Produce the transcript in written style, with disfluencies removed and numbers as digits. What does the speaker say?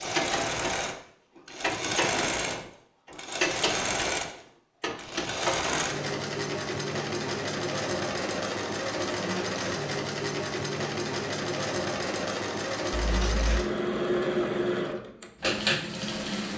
(no speech)